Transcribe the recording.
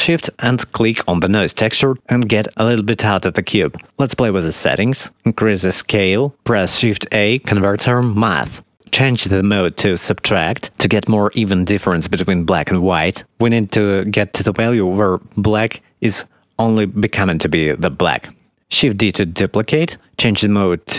Shift and click on the nose texture and get a little bit out of the cube. Let's play with the settings. Increase the scale, press Shift-A, converter, math. Change the mode to subtract to get more even difference between black and white. We need to get to the value where black is only becoming to be the black. Shift-D to duplicate, change the mode